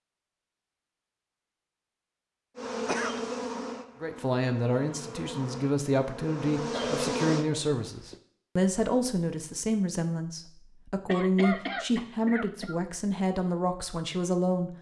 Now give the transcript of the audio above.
Grateful I am that our institutions give us the opportunity of securing their services. Liz had also noticed the same resemblance. Accordingly, she hammered its waxen head on the rocks when she was alone,